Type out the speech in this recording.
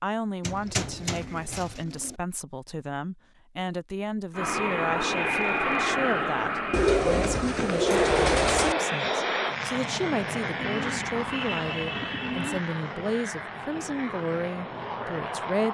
I only wanted to make myself indispensable to them, and at the end of this year I shall feel pretty sure of that. We're asking permission to go to the Simpsons, so that she might see the gorgeous trophy lighted and send in a blaze of crimson glory through its red,